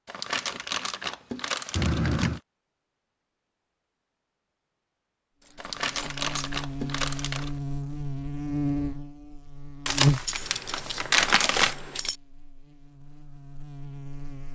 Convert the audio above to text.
(no speech)